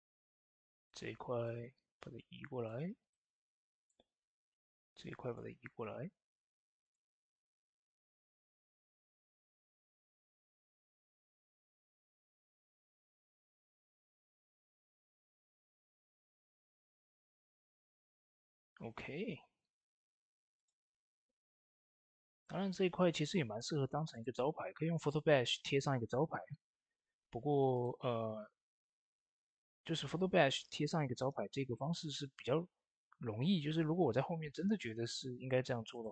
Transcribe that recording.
这一块把它移过来，这一块把它移过来。OK， 当然这一块其实也蛮适合当成一个招牌，可以用 Photo Bash 贴上一个招牌。不过就是 Photo Bash 贴上一个招牌这个方式是比较容易，就是如果我在后面真的觉得是应该这样做的